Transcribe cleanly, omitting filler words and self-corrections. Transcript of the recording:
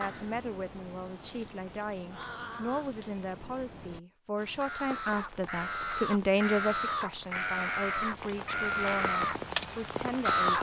dare to meddle with me while the chief lay dying, nor was it in their policy, for a short time after that, to endanger the succession by an open breach with Lorna, whose tender age